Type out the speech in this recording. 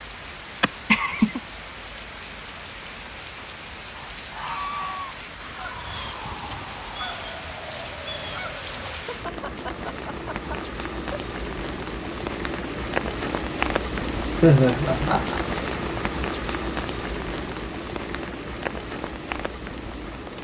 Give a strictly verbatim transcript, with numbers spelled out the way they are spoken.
(no speech)